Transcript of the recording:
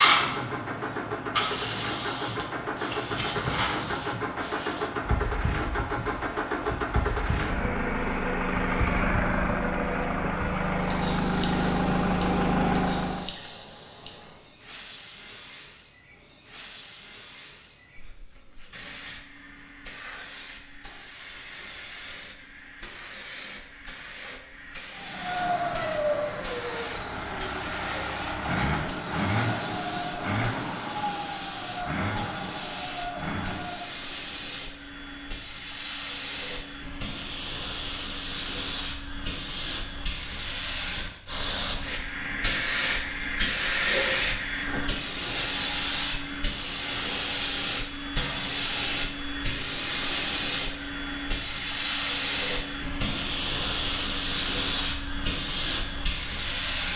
(no speech)